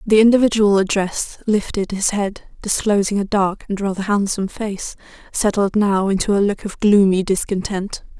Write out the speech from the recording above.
The individual addressed lifted his head, disclosing a dark and rather handsome face, settled now into a look of gloomy discontent.